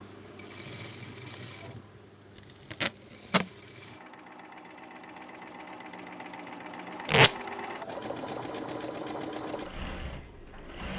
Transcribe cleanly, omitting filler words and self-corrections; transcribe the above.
(no speech)